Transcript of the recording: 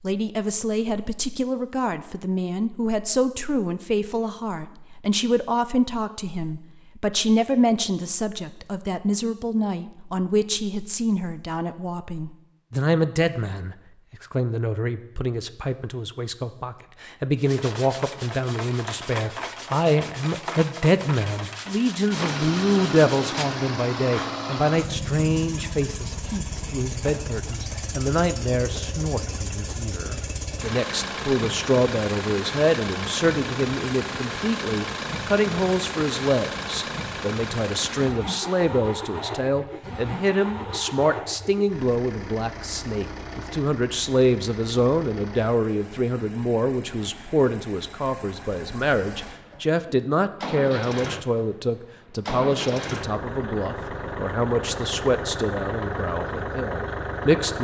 Lady Eversleigh had a particular regard for the man who had so true and faithful a heart, and she would often talk to him; but she never mentioned the subject of that miserable night on which he had seen her down at Wapping. "Then I am a dead man!" exclaimed the notary, putting his pipe into his waistcoat pocket, and beginning to walk up and down the room in despair. "I am a dead man! Legions of blue devils haunt him by day, and by night strange faces peep through his bed curtains, and the nightmares snort in his ear." The next pulled a straw bed over his head and inserted him in it completely, cutting holes for his legs. Then they tied a string of sleigh bells to his tail and hit him a smart, stinging blow with a black snake. With 200 slaves of his own and a dowry of 300 more, which was poured into his coffers by his marriage, Jeff did not care how much toil it took to polish off the top of a bluff, or how much the sweat stood out on the brow of a hill. Mixed